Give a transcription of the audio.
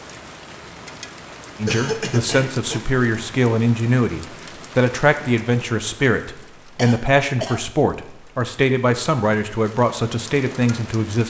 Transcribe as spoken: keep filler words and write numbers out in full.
danger, the sense of superior skill and ingenuity that attract the adventurous spirit, and the passion for sport are stated by some writers to have brought such a state of things into existence.